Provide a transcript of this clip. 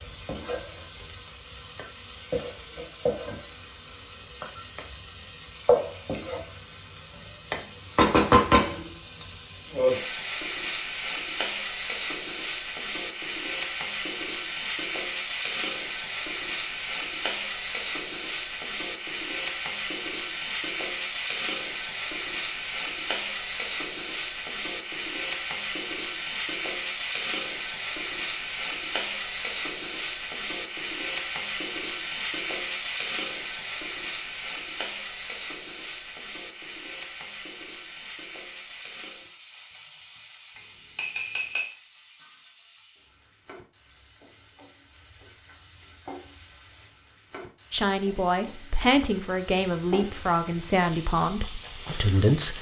Shiny boy, panting for a game of leapfrog in Sandy Pond. Attendance,